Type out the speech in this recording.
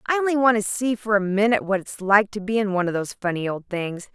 I only want to see for a minute what it's like to be in one of those funny old things.